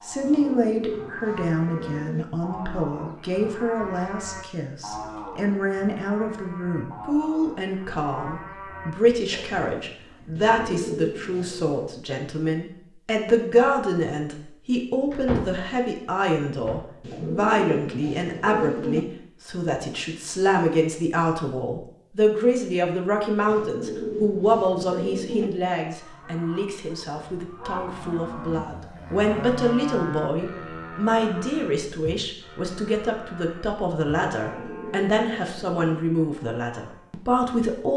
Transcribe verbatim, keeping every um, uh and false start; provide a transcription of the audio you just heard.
Sydney laid her down again on the pillow, gave her a last kiss, and ran out of the room. Cool and calm, British courage, that is the true sort, gentlemen. At the garden end, he opened the heavy iron door, violently and abruptly, so that it should slam against the outer wall. The grizzly of the Rocky Mountains, who wobbles on his hind legs and licks himself with a tongue full of blood. When but a little boy, my dearest wish was to get up to the top of the ladder and then have someone remove the ladder. Part with all